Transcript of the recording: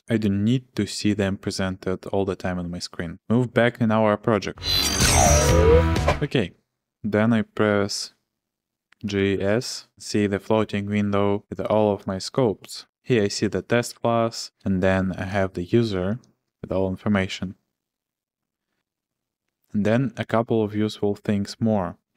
I don't need to see them presented all the time on my screen. Move back in our project. Okay, then I press JS, see the floating window with all of my scopes. Here I see the test class, and then I have the user with all information. And then a couple of useful things more.